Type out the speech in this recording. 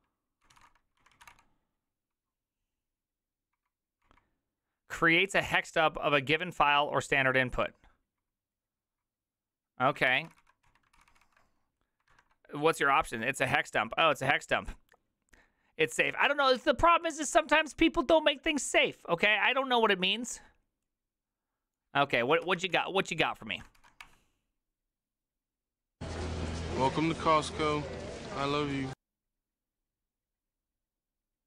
Creates a hex stub of a given file or standard input. Okay. What's your option? It's a hex dump. Oh, it's a hex dump. It's safe. I don't know. The problem is sometimes people don't make things safe. Okay, I don't know what it means. Okay, what you got? What you got for me? Welcome to Costco. I love you.